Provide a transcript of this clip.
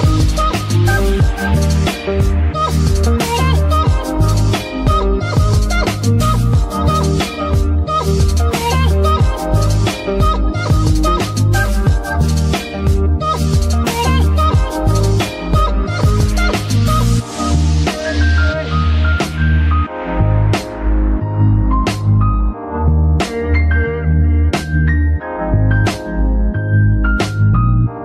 (no speech)